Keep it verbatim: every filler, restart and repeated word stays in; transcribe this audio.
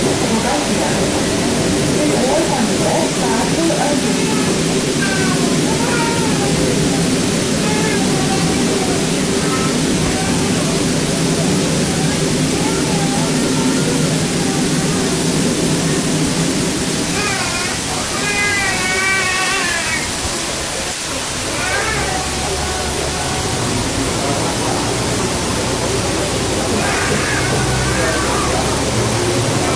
(no speech)